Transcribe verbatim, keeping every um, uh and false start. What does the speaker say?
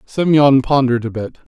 Semyon pondered a bit.